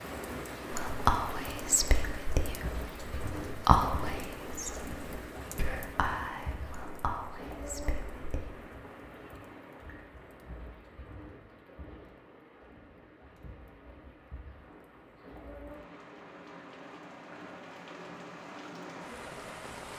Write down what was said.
always be with you, always. I will always be with you.